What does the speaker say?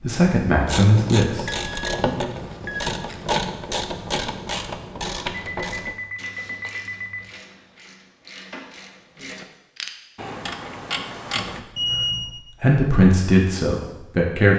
The second maxim is this: and the prince did so, but carefully.